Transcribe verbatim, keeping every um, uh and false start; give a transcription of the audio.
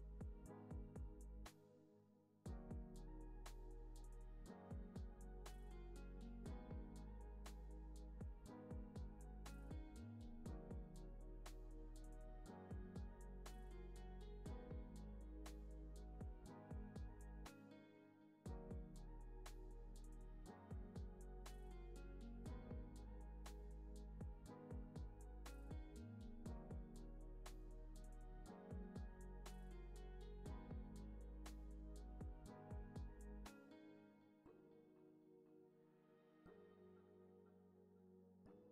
(no speech)